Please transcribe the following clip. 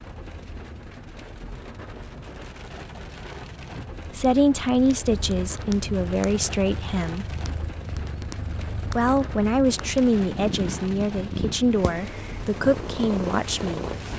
setting tiny stitches into a very straight hem. Well, when I was trimming the edges near the kitchen door, the cook came and watched me,